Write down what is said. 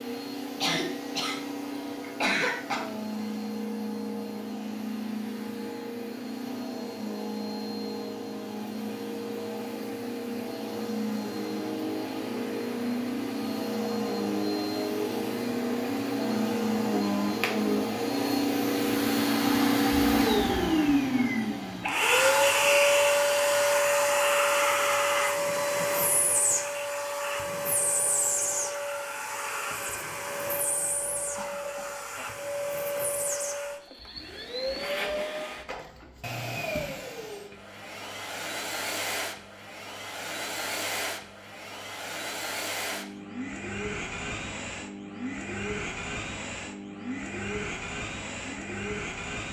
(no speech)